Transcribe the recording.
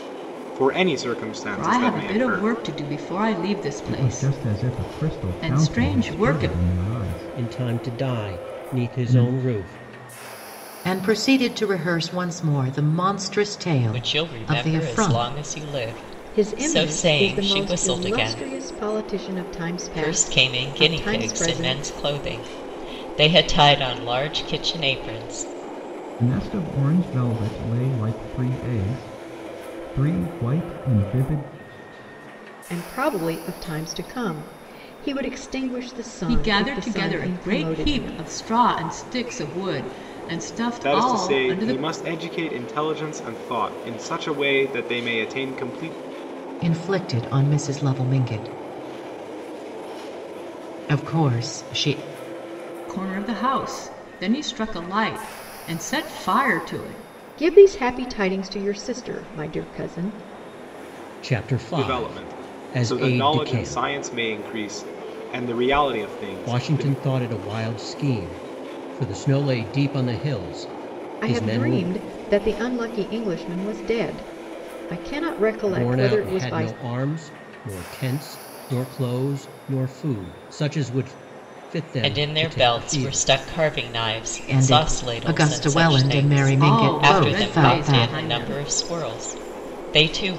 for any circumstances that may occur. I have a bit of work to do before I leave this place. Just as if a crystal and strange work in time to die neath his own roof. And proceeded to rehearse once more the monstrous tale which you'll remember of the affront. As long as you live. His image so saying, is the she most whistled illustrious again. Politician of times past. First came in guinea pigs in men's clothing. They had tied on large kitchen aprons. A nest of orange velvet lay like 3 eggs, 3 white and vivid, and probably of times to come. He would extinguish the sun. He gathered together a great heap of straw and sticks of wood, and stuffed all under the... That is to say, he must educate intelligence and thought in such a way that they may attain complete... Inflicted on Mrs. Lovell Mingott. Of course, she... Corner of the house. Then he struck a light, and set fire to it. Give these happy tidings to your sister, my dear cousin. Chapter 5. Development. As so that knowledge and science may increase, and the reality of things... Washington thought it a wild scheme, for the snow lay deep on the hills. I have dreamed that the unlucky Englishman was dead. I cannot recollect whether it was by... no arms, nor tents, nor clothes, nor food, such as would fit them. And in their belts were stuck carving knives, and sauce ladles, Augusta Welland and Mary Mingott after them walked in a number of squirrels. They too